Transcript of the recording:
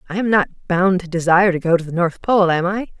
I am not bound to desire to go to the North Pole, am I?